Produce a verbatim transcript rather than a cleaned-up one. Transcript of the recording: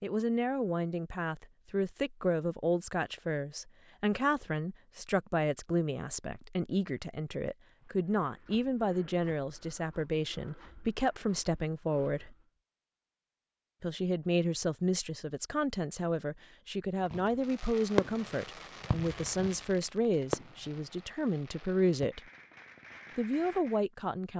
It was a narrow winding path through a thick grove of old Scotch firs, and Catherine, struck by its gloomy aspect, and eager to enter it, could not, even by the general's disapprobation, be kept from stepping forward. Till she had made herself mistress of its contents, however, she could have neither repose nor comfort, and with the sun's first rays she was determined to peruse it. The view of a white cotton